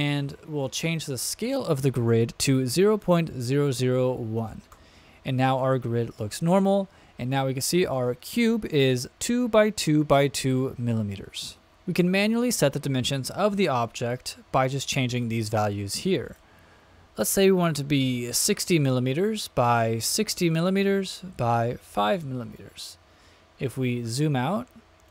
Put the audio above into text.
And we'll change the scale of the grid to 0.001. And now our grid looks normal. And now we can see our cube is 2 by 2 by 2 millimeters. We can manually set the dimensions of the object by just changing these values here. Let's say we want it to be 60 millimeters by 60 millimeters by 5 millimeters. If we zoom out,